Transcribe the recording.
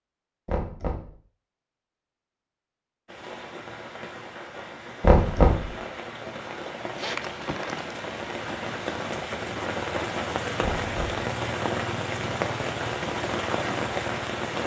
(no speech)